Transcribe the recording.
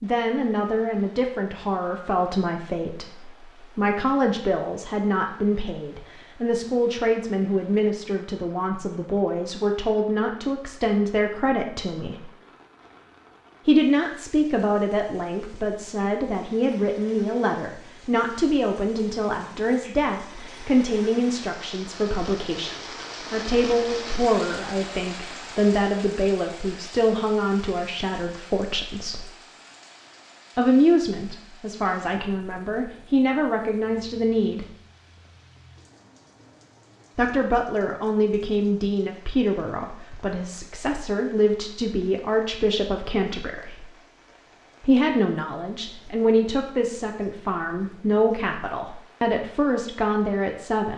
Then another and a different horror fell to my fate. My college bills had not been paid, and the school tradesmen who administered to the wants of the boys were told not to extend their credit to me. He did not speak about it at length, but said that he had written me a letter, not to be opened until after his death, containing instructions for publication. A tale poorer, I think, than that of the bailiff who still hung on to our shattered fortunes. Of amusement, as far as I can remember, he never recognized the need. Dr. Butler only became Dean of Peterborough, but his successor lived to be Archbishop of Canterbury. He had no knowledge, and when he took this second farm, no capital. Had at first gone there at 7,